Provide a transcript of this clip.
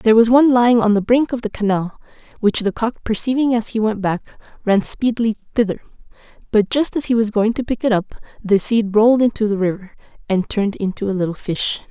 There was one lying on the brink of the canal, which the cock, perceiving as he went back, ran speedily thither. But just as he was going to pick it up, the seed rolled into the river, and turned into a little fish.